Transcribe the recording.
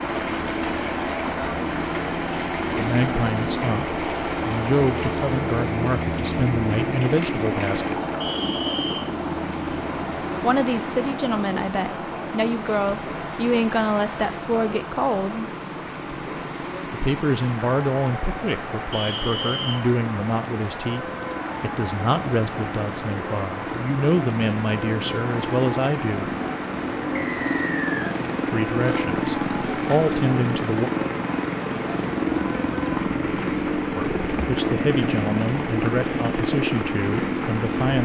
The Magpie stopped and drove to Covent Garden Market to spend the night in a vegetable basket. One of these city gentlemen, I bet. Now you girls, you ain't gonna let that floor get cold. The paper's in Bardolph and Pickwick, replied Perker, undoing the knot with his teeth. It does not rest with Dodson and Fogg. You know the men, my dear sir, as well as I do. 3 directions, all tending to the which the heavy gentleman, in direct opposition to, and defiant